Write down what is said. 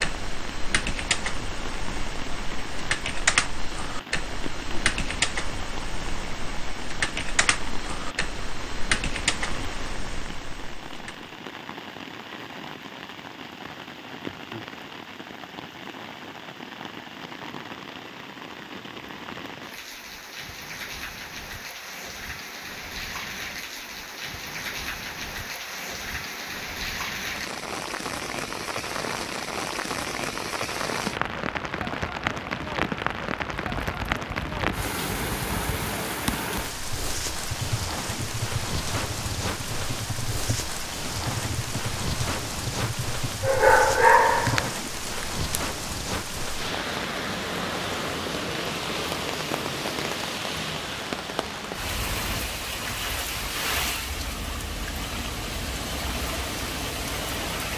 (no speech)